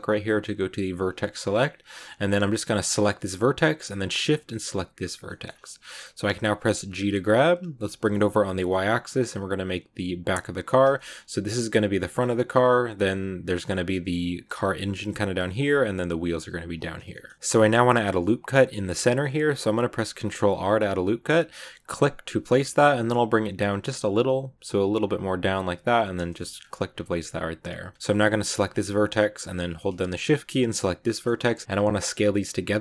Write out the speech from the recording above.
right here to go to the vertex select, and then I'm just going to select this vertex and then shift and select this vertex. So I can now press G to grab. Let's bring it over on the y-axis, and we're going to make the back of the car. So this is going to be the front of the car, then there's going to be the car engine kind of down here, and then the wheels are going to be down here. So I now want to add a loop cut in the center here, so I'm going to press Ctrl R to add a loop cut, click to place that, and then I'll bring it down just a little, so a little bit more down like that, and then just click to place that right there. So I'm now going to select this vertex and then hold down the shift key and select this vertex, and I want to scale these together